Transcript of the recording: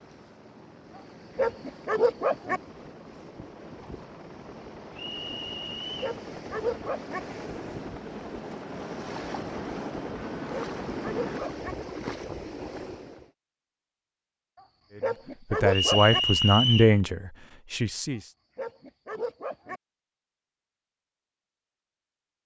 But that his life was not in danger, she ceased